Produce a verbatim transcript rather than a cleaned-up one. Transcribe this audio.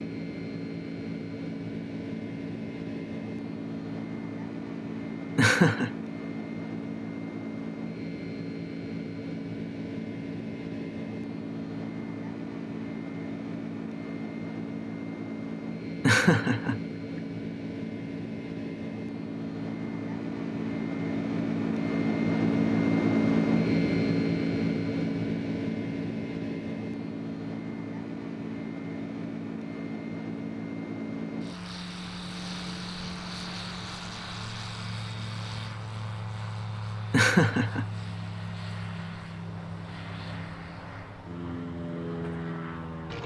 (no speech)